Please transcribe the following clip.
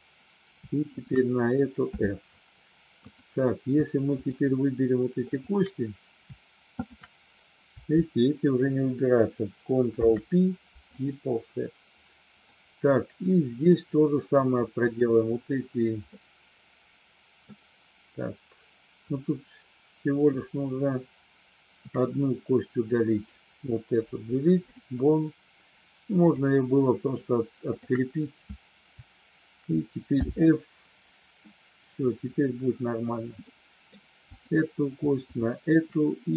И теперь на эту F. Так, если мы теперь выберем вот эти кости, эти уже не выбираются. Ctrl-P и Set. Так, и здесь то же самое проделаем. Вот эти. Так, ну тут всего лишь нужно одну кость удалить. Вот эту делить, бон. Можно ее было просто открепить. И теперь F. Все, теперь будет нормально. Эту кость на эту и